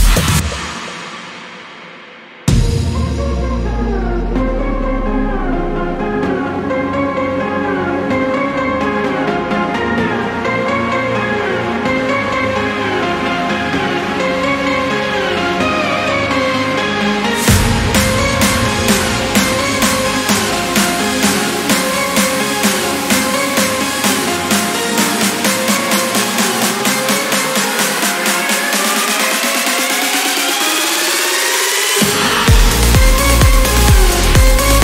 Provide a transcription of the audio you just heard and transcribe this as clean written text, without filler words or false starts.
(no speech)